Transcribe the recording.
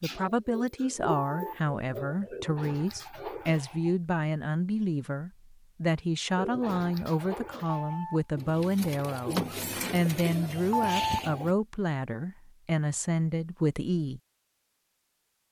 The probabilities are, however, Therese, as viewed by an unbeliever, that he shot a line over the column with a bow and arrow, and then drew up a rope ladder and ascended with ease.